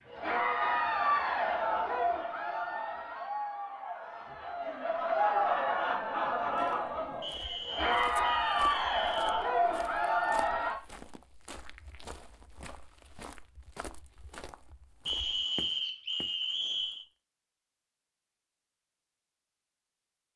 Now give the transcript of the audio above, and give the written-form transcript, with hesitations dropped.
(no speech)